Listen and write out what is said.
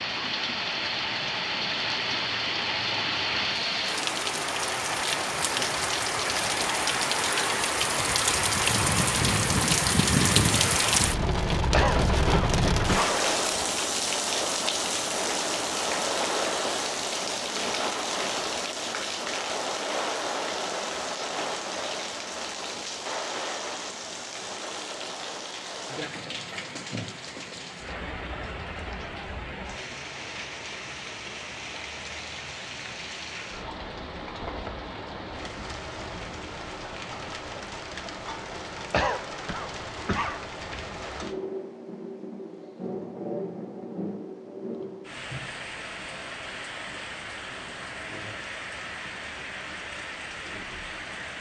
(no speech)